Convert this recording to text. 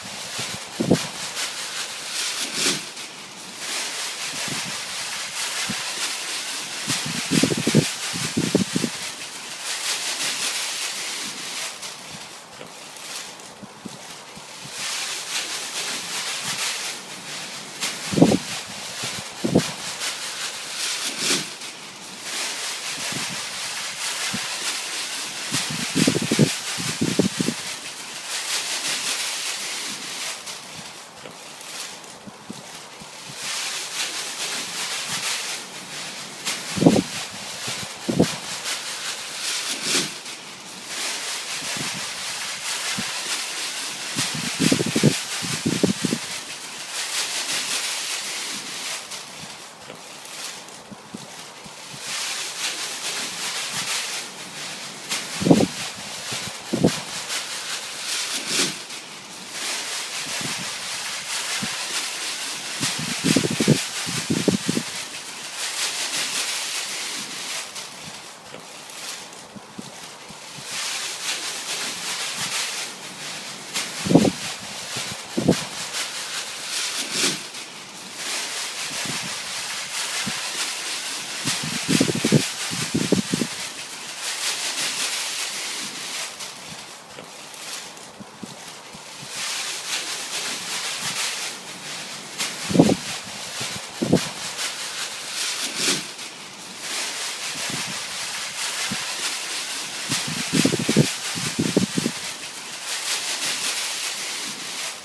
(no speech)